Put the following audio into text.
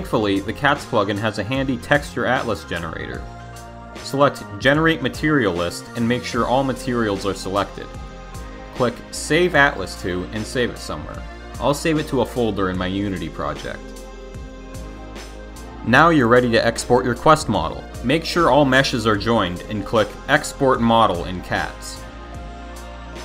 Thankfully, the CATS plugin has a handy texture atlas generator. Select Generate Material List and make sure all materials are selected. Click Save Atlas to and save it somewhere. I'll save it to a folder in my Unity project. Now you're ready to export your quest model. Make sure all meshes are joined and click Export Model in CATS.